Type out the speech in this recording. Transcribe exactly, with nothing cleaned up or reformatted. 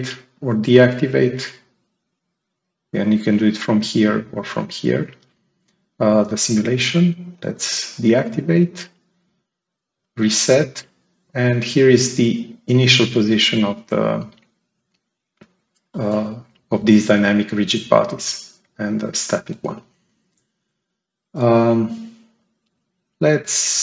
or deactivate, and you can do it from here or from here. Uh, the simulation, let's deactivate, reset, and here is the initial position of the uh, of these dynamic rigid bodies and the static one. Um, let's